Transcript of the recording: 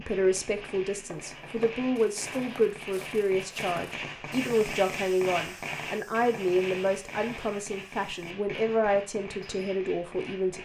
at a respectful distance, for the bull was still good for a furious charge, even with Jock hanging on, and eyed me in the most unpromising fashion whenever I attempted to head it off or even to